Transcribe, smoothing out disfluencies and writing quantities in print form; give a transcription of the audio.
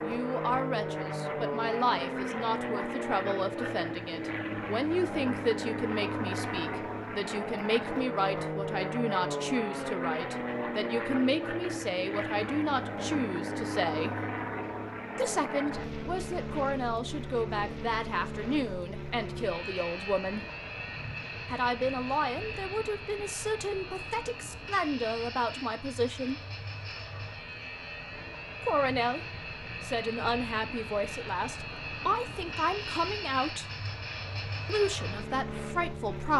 You are wretches, but my life is not worth the trouble of defending it. When you think that you can make me speak, that you can make me write what I do not choose to write, that you can make me say what I do not choose to say. The second was that Coronel should go back that afternoon and kill the old woman. Had I been a lion, there would have been a certain pathetic splendor about my position. Coronel, said an unhappy voice at last, I think I'm coming out. Lucian of that frightful